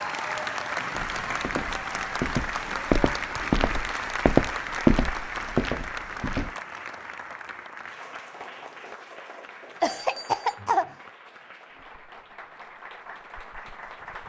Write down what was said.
(no speech)